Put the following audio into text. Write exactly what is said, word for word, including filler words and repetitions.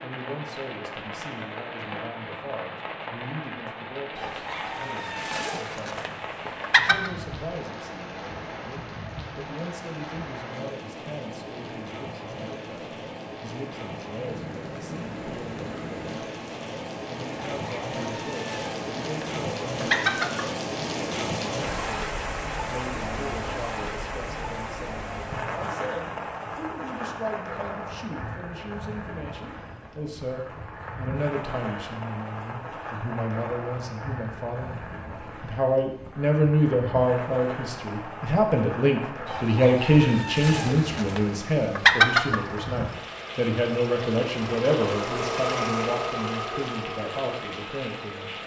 And in one cell is to be seen what is around the fart, revealing if the corpse hangs or something. It's almost surprising seeing what it could look like. But the unsteady fingers on one of his hands holding his lips is terrifying. He's literally glaring at the scene before him with his eyes. And then he carries on with his work, but he wakes up and finds his hands blistered and his neck cold. Mary and Paul shower in disgust when someone asks, "Sir, couldn't you describe the kind of shoe for this year's information?" "Oh, sir, at another time you shall know my name, and who my mother was, and who my father, and how I never knew their hard, hard history." It happened at length that he had occasion to change the instrument in his hand for his shoemaker's knife, that he had no recollection whatever of his having been walked from his prison to that house where the current came in.